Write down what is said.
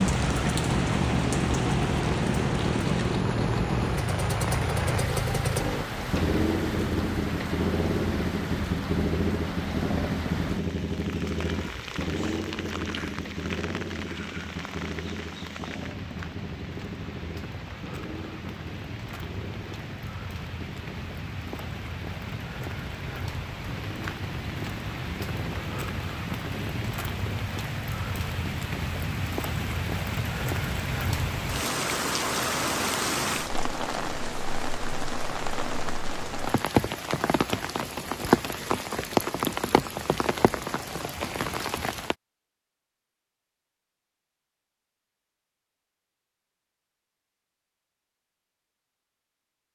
(no speech)